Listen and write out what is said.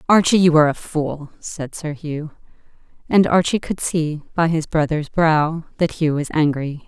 "Archie, you are a fool," said Sir Hugh. And Archie could see by his brother's brow that Hugh was angry.